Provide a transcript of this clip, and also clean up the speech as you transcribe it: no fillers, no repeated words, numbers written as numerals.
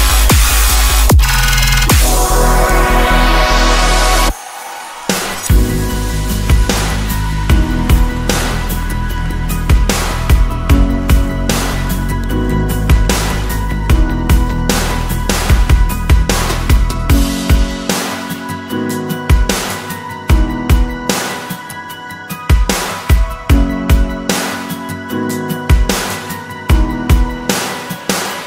(no speech)